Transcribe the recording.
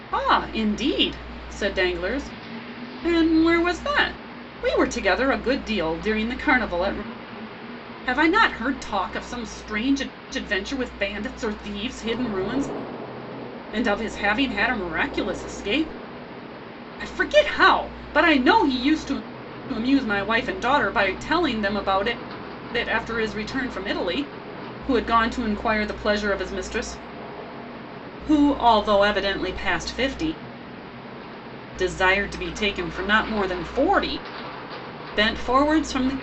"Ah, indeed," said Danglars. "And where was that?" "We were together a good deal during the carnival at... Have I not heard talk of some strange adventure with bandits or thieves, hidden ruins, and of his having had a miraculous escape? I forget how, but I know he used to amuse my wife and daughter by telling them about it after his return from Italy, who had gone to inquire the pleasure of his mistress, who, although evidently past 50, desired to be taken for not more than 40, bent forwards from the